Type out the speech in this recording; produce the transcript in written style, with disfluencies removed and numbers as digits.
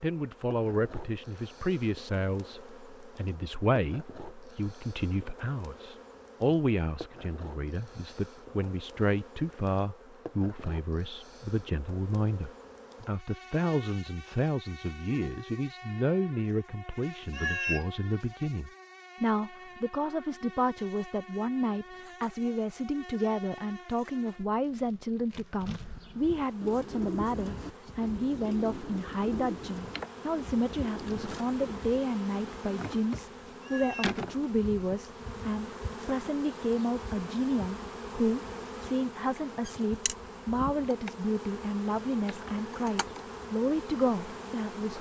Then would follow a repetition of his previous sails, and in this way he would continue for hours. All we ask, gentle reader, is that when we stray too far, you will favour us with a gentle reminder. After thousands and thousands of years, it is no nearer completion than it was in the beginning. Now, the cause of his departure was that one night, as we were sitting together and talking of wives and children to come, we had words on the matter, and he went off in high dudgeon. Now the cemetery house was haunted day and night by jinns who were of the true believers, and presently came out a genius who, seeing Hassan asleep, marvelled at his beauty and loveliness and cried, "Glory to God!" The house was